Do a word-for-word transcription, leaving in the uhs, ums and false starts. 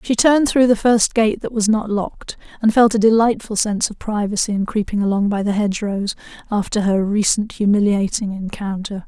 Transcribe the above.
She turned through the first gate that was not locked, and felt a delightful sense of privacy in creeping along by the hedgerows after her recent humiliating encounter.